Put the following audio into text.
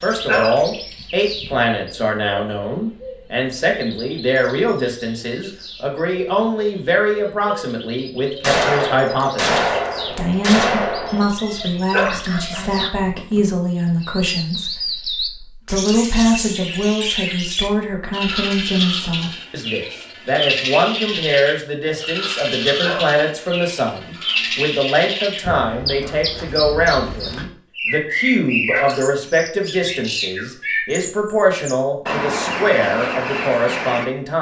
First of all, 8 planets are now known, and secondly, their real distances agree only very approximately with Kepler's hypothesis. Diana's muscles relaxed and she sat back easily on the cushions. The little passage of Will's had restored her confidence in herself. Is this, that if one compares the distance of the different planets from the Sun with the length of time they take to go round him, the cube of the respective distances is proportional to the square of the corresponding time.